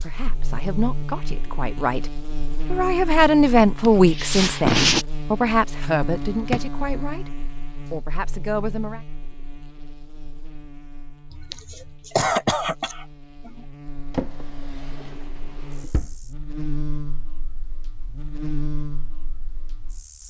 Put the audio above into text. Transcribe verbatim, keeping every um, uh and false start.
Perhaps I have not got it quite right, for I have had an eventful week since then. Or perhaps Herbert didn't get it quite right. Or perhaps the girl with the mirac...